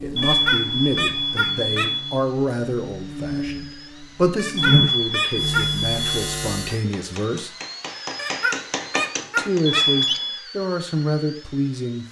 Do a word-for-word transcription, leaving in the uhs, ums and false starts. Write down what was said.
It must be admitted that they are rather old-fashioned, but this is usually the case with natural, spontaneous verse. Seriously, there are some rather pleasing